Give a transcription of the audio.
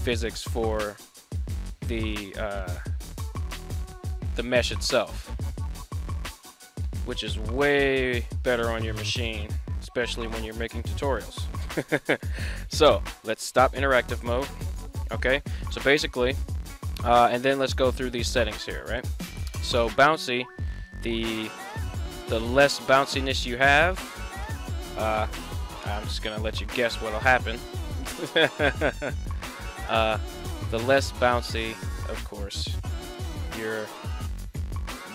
physics for the mesh itself, which is way better on your machine, especially when you're making tutorials. So let's stop interactive mode. Okay, so basically, and then let's go through these settings here, right? So bouncy, the less bounciness you have, I'm just gonna let you guess what'll happen. The less bouncy, of course, your